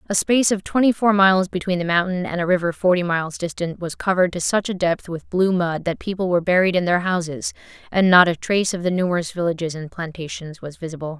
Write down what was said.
A space of 24 miles between the mountain and a river 40 miles distant was covered to such a depth with blue mud that people were buried in their houses, and not a trace of the numerous villages and plantations was visible.